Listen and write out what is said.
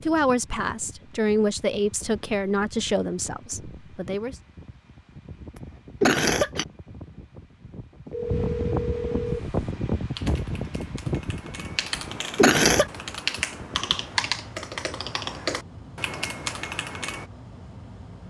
2 hours passed, during which the apes took care not to show themselves, but they were...